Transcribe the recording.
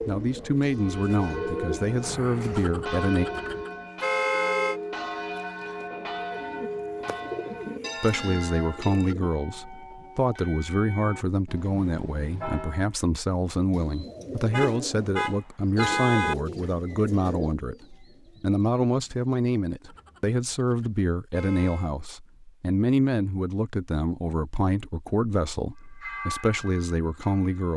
Now these two maidens were known because they had served the beer at an especially as they were comely girls, thought that it was very hard for them to go in that way, and perhaps themselves unwilling. But the herald said that it looked a mere signboard without a good motto under it, and the motto must have my name in it. They had served the beer at an alehouse, and many men who had looked at them over a pint or quart vessel, especially as they were comely girls,